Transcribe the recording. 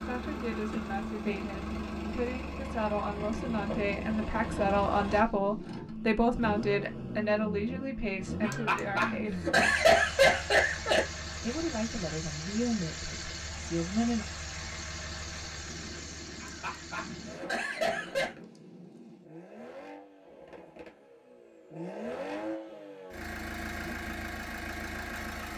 Dr. Gibbs and Matthew Bateman, putting the saddle on Rocinante and the pack saddle on Dapple, they both mounted and at a leisurely pace entered the arcade. They would write the letters on real notepaper, seals them in.